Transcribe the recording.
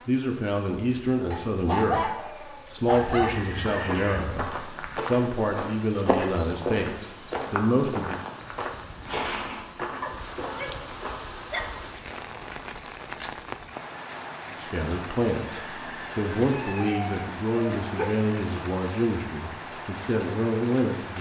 These are found in Eastern and Southern Europe, small portions of South America, some parts even of the United States. In most of these scattered plants. To avoid the belief that the growing disadvantages of large industry, instead it limits